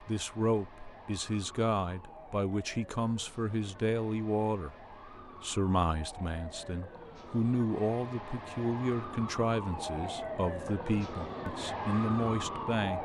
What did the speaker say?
This rope is his guide by which he comes for his daily water, surmised Manston, who knew all the peculiar contrivances of the people in the moist bank